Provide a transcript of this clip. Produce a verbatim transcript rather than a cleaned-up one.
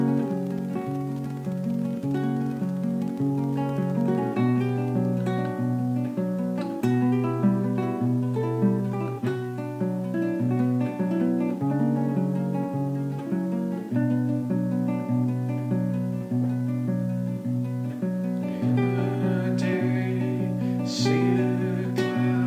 (no speech)